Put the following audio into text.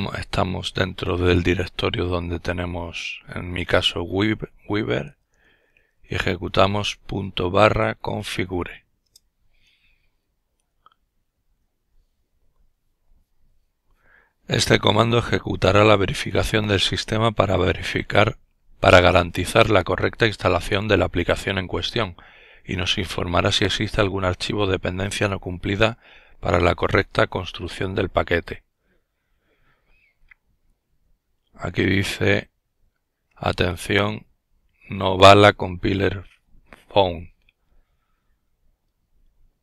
Estamos dentro del directorio donde tenemos, en mi caso, Weaver, y ejecutamos /configure. Este comando ejecutará la verificación del sistema para garantizar la correcta instalación de la aplicación en cuestión y nos informará si existe algún archivo o dependencia no cumplida para la correcta construcción del paquete. Aquí dice, atención, no Vala compiler found.